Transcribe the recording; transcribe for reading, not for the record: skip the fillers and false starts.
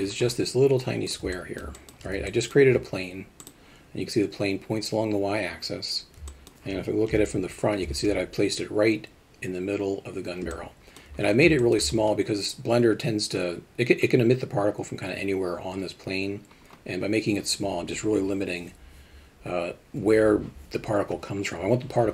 is just this little tiny square here, right? I just created a plane, and you can see the plane points along the y-axis. And if I look at it from the front, you can see that I've placed it right in the middle of the gun barrel. And I made it really small because Blender tends to, it can emit the particle from kind of anywhere on this plane. And by making it small, I'm just really limiting where the particle comes from. I want the particle